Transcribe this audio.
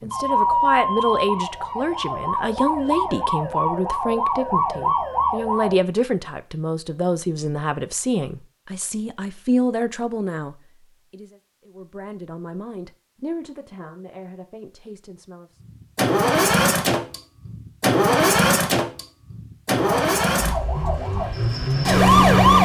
Instead of a quiet, middle-aged clergyman, a young lady came forward with frank dignity. A young lady of a different type to most of those he was in the habit of seeing. I feel their trouble now. It is as if it were branded on my mind. Nearer to the town, the air had a faint taste and smell of...